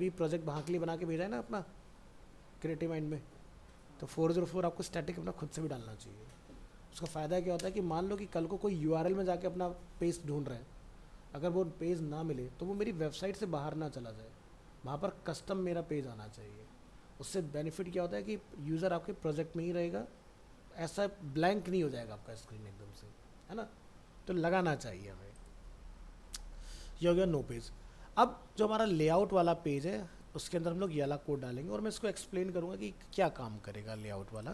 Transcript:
भी प्रोजेक्ट वहाँ के लिए बना के भेजा है ना अपना क्रिएटिव माइंड में, तो 404 आपको स्टैटिक अपना खुद से भी डालना चाहिए। उसका फ़ायदा क्या होता है कि मान लो कि कल को कोई URL में जाके अपना पेज ढूंढ रहे हैं, अगर वो पेज ना मिले तो वो मेरी वेबसाइट से बाहर ना चला जाए, वहाँ पर कस्टम मेरा पेज आना चाहिए। उससे बेनिफिट क्या होता है कि यूज़र आपके प्रोजेक्ट में ही रहेगा, ऐसा ब्लैंक नहीं हो जाएगा आपका स्क्रीन एकदम से, है ना। तो लगाना चाहिए हमें। ये हो गया नो पेज। अब जो हमारा लेआउट वाला पेज है उसके अंदर हम लोग ये वाला कोड डालेंगे और मैं इसको एक्सप्लेन करूँगा कि क्या काम करेगा लेआउट वाला।